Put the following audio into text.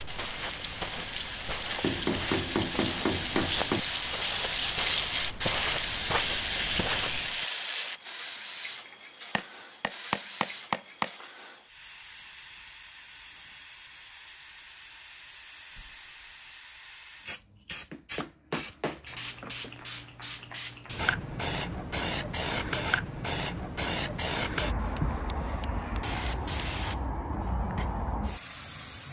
(no speech)